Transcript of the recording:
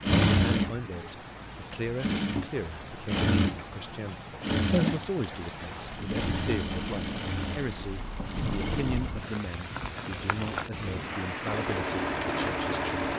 and find out the clearer and clearer became the meaning of Christianity. This must always be the case with every theory of life. Heresy is the opinion of the men who do not admit the infallibility of the Church's truth.